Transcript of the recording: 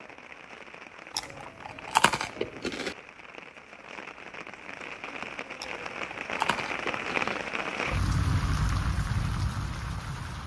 (no speech)